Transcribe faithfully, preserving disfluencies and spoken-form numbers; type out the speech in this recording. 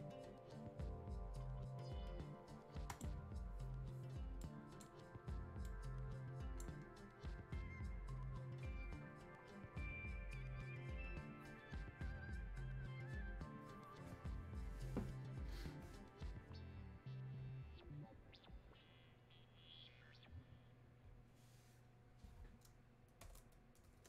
(no speech)